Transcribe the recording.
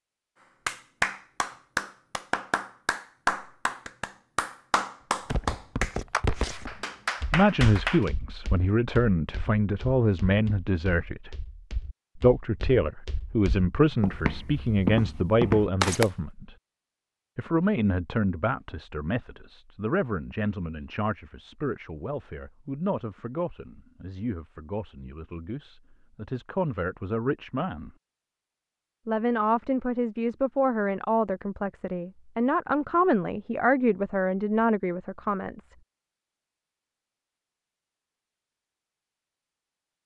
Imagine his feelings when he returned to find that all his men had deserted. Dr. Taylor, who was imprisoned for speaking against the Bible and the government. If Romaine had turned Baptist or Methodist, the reverend gentleman in charge of his spiritual welfare would not have forgotten, as you have forgotten, you little goose, that his convert was a rich man. Levin often put his views before her in all their complexity, and not uncommonly he argued with her and did not agree with her comments.